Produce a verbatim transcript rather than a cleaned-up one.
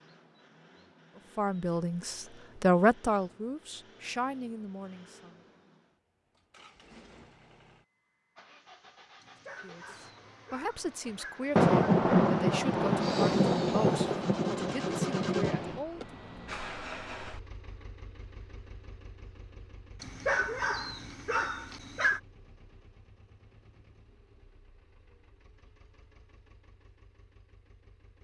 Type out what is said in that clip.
of farm buildings. Their red tiled roofs shining in the morning sun. Perhaps it seems queer to you that they should go to the market on the boat, but it didn't seem queer at all.